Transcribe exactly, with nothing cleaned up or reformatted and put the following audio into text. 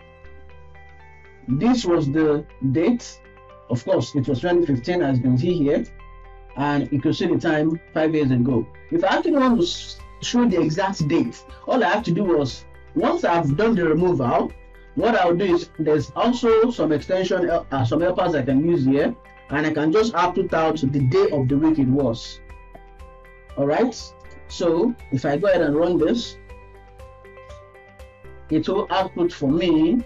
This was the date. Of course, it was twenty fifteen, as you can see here, and you can see the time five years ago. If I actually want to show the exact date, all I have to do was, once I've done the removal, what I'll do is, there's also some extension, uh, some helpers I can use here, and I can just output out the day of the week it was. All right. So if I go ahead and run this, it will output for me